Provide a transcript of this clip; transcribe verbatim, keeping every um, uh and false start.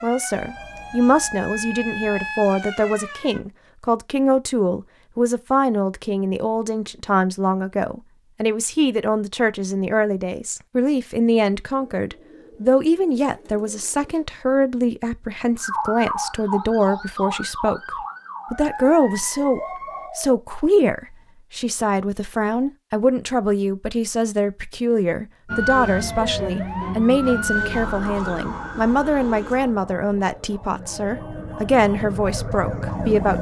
Well, sir, you must know, as you didn't hear it afore, that there was a king, called King O'Toole, who was a fine old king in the old ancient times long ago, and it was he that owned the churches in the early days. Relief in the end conquered, though even yet there was a second hurriedly apprehensive glance toward the door before she spoke. But that girl was so, so queer, she sighed with a frown. I wouldn't trouble you, but he says they're peculiar, the daughter especially, and may need some careful handling. My mother and my grandmother own that teapot, sir. Again her voice broke, be about